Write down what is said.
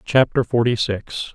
Chapter 46